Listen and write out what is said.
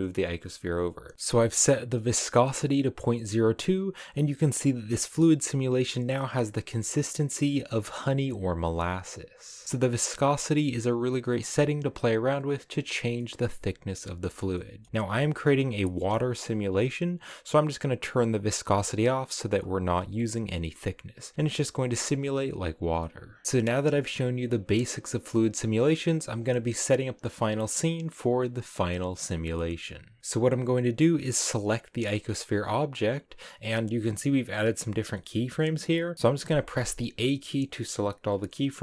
move the icosphere over. So I've set the viscosity to 0.02, and you can see that this fluid simulation now has the consistency of honey or molasses. So the viscosity is a really great setting to play around with to change the thickness of the fluid. Now I am creating a water simulation, so I'm just going to turn the viscosity off so that we're not using any thickness, and it's just going to simulate like water. So now that I've shown you the basics of fluid simulations, I'm going to be setting up the final scene for the final simulation. So what I'm going to do is select the icosphere object, and you can see we've added some different keyframes here. So I'm just going to press the A key to select all the keyframes.